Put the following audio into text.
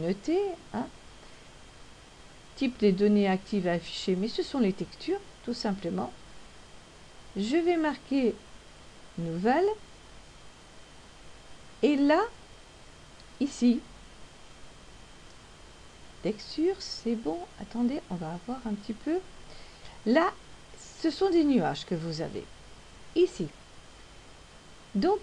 noter. Hein. Type des données actives à afficher, mais ce sont les textures, tout simplement. Je vais marquer nouvelle. Et là, ici, texture, c'est bon. Attendez, on va voir un petit peu. Là, ce sont des nuages que vous avez. Ici. Donc,